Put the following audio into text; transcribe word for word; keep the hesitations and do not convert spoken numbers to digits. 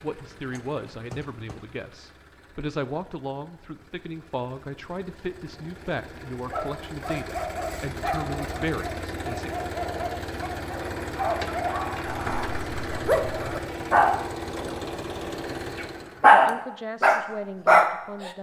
what his theory was, I had never been able to guess. But as I walked along through the thickening fog, I tried to fit this new fact into our collection of data and determine its bearings and significance. Uncle Jasper's wedding gift upon the